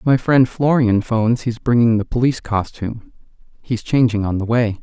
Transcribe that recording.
My friend Florian phones he's bringing the police costume. He's changing on the way.